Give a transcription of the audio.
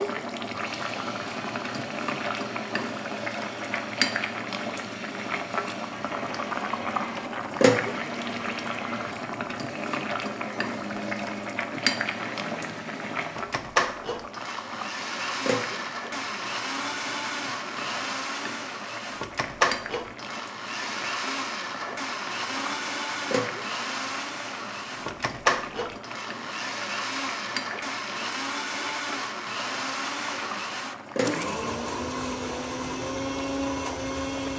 (no speech)